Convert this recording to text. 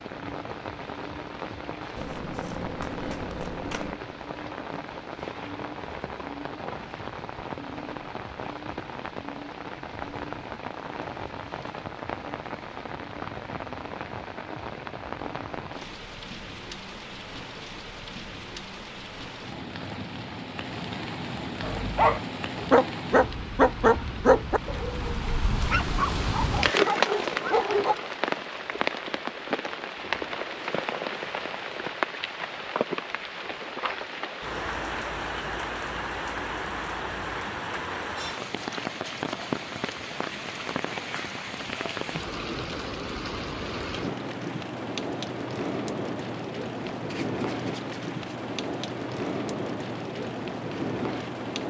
(no speech)